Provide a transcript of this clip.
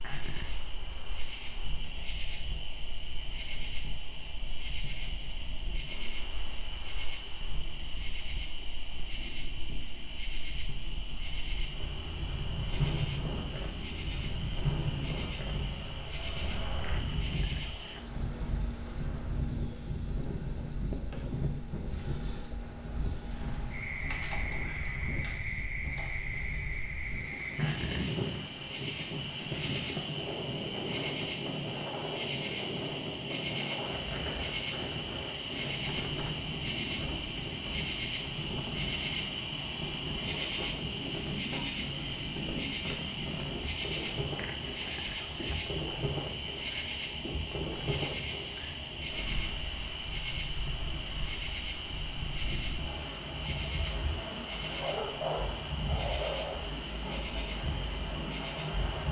(no speech)